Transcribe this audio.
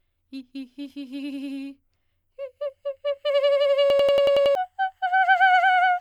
(no speech)